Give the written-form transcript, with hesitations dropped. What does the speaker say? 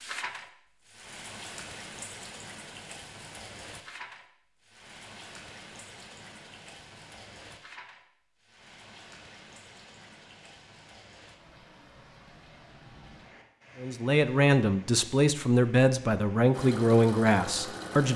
Lay at random, displaced from their beds by the rankly growing grass.